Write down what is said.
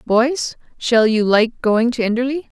Boys, shall you like going to Enderley?